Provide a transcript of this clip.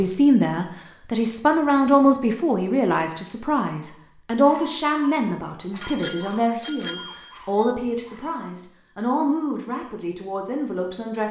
seen there that he spun around almost before he realised his surprise, and all the sham men about him pivoted on their heels. All appeared surprised, and all moved rapidly towards envelopes undressed